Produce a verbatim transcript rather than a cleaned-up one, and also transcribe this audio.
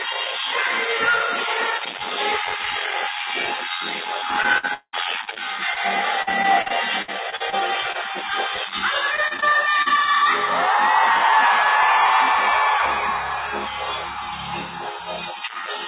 (no speech)